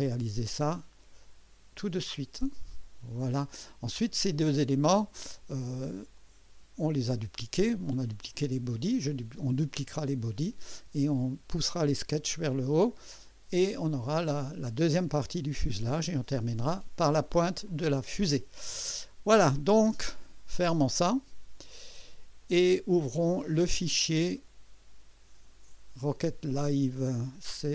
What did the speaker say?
réaliser ça tout de suite. Voilà. Ensuite, ces deux éléments, on les a dupliqués. On a dupliqué les bodies. On dupliquera les bodies et on poussera les sketchs vers le haut. Et on aura la deuxième partie du fuselage et on terminera par la pointe de la fusée. Voilà, donc fermons ça et ouvrons le fichier Rocket Live.